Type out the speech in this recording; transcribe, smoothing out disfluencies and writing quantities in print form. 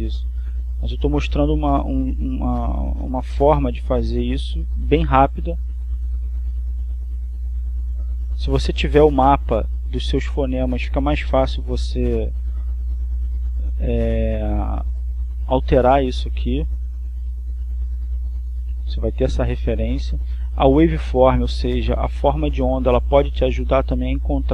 isso. Mas eu estou mostrando uma forma de fazer isso bem rápida. Se você tiver o mapa dos seus fonemas, fica mais fácil você alterar isso aqui. Você vai ter essa referência. A waveform, ou seja, a forma de onda, ela pode te ajudar também a encontrar